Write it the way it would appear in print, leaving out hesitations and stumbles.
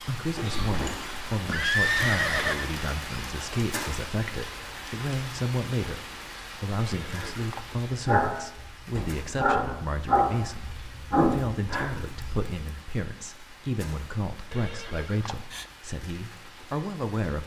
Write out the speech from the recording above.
On Christmas morning, only a short time after Lady Dunfern's escape was effected, it rang somewhat later, arousing from sleep all the servants, with the exception of Marjorie Mason, who failed entirely to put in an appearance, even when called threats by Rachel, said he, are well aware of